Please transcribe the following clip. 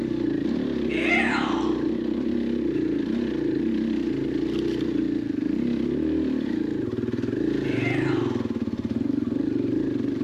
(no speech)